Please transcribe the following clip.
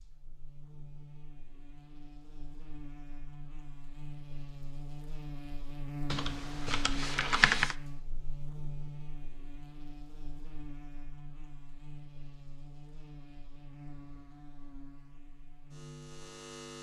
(no speech)